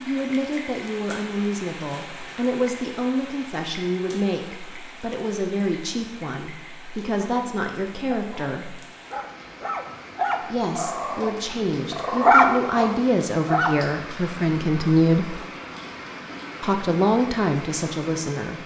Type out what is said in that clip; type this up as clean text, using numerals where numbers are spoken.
You admitted that you were unreasonable, and it was the only confession you would make, but it was a very cheap one, because that's not your character. Yes, you've changed. You've got new ideas over here, her friend continued. Talked a long time to such a listener.